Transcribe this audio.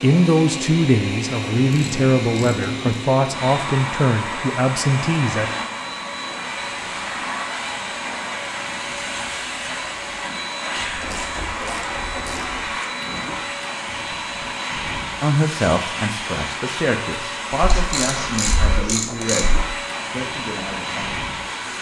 In those 2 days of really terrible weather, her thoughts often turned to absentees at on herself and scratched the staircase. Part of Yasmin, I believe, we read.